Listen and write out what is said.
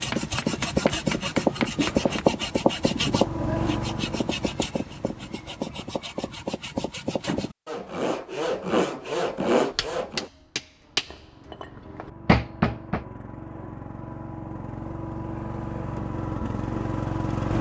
(no speech)